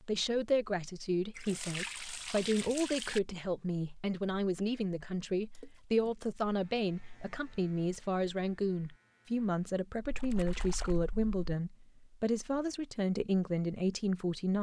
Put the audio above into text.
They showed their gratitude, he said, by doing all they could to help me, and when I was leaving the country, the old Thathana Bane accompanied me as far as Rangoon. Few months at a preparatory military school at Wimbledon, but his father's return to England in 1849